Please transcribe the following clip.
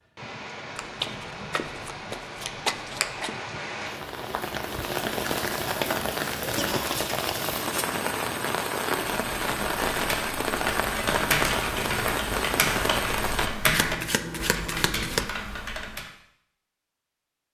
(no speech)